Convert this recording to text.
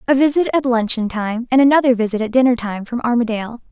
a visit at luncheon time and another visit at dinner time from Armadale.